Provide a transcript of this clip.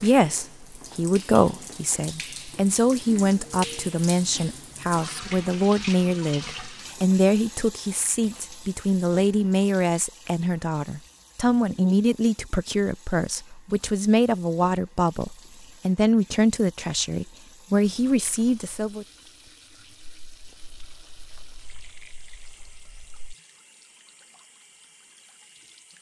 Yes, he would go, he said. And so he went up to the mansion house where the Lord Mayor lived, and there he took his seat between the Lady Mayoress and her daughter. Tom went immediately to procure a purse, which was made of a water bubble, and then returned to the treasury, where he received a silver...